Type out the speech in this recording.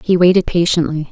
He waited patiently.